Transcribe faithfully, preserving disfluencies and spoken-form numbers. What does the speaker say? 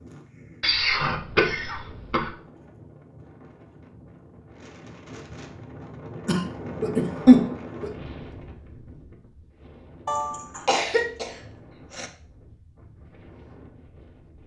(no speech)